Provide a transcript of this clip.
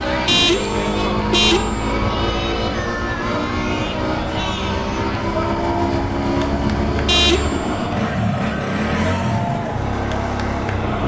(no speech)